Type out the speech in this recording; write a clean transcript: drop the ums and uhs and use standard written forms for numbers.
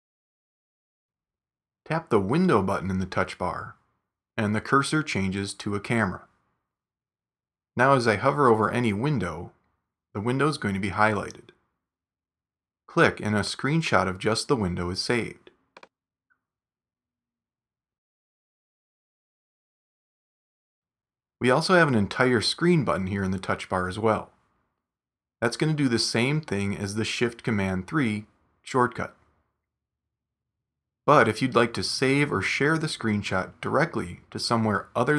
Tap the Window button in the touch bar, and the cursor changes to a camera. Now as I hover over any window, the window is going to be highlighted. Click and a screenshot of just the window is saved. We also have an entire screen button here in the touch bar as well. That's going to do the same thing as the Shift Command 3 shortcut. But if you'd like to save or share the screenshot directly to somewhere other